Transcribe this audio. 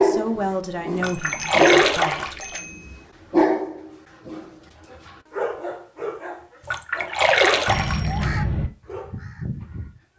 So well did I know him, as he thought.